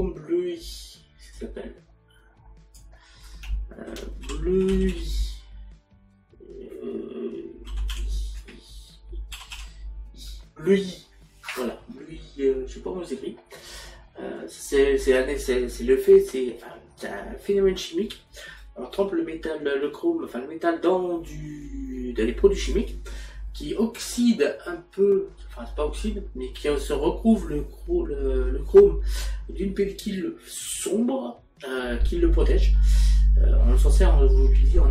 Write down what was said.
Bluey, ça s'appelle Bluey. Bluey, voilà, Bluey, je sais pas comment c'est écrit. C'est le fait, c'est un phénomène chimique. On trempe le métal, le chrome, enfin le métal dans des produits chimiques qui oxydent un peu, enfin c'est pas oxyde, mais qui se recouvre le chrome d'une pellicule sombre qui le protège. On s'en sert, vous l'utilisez en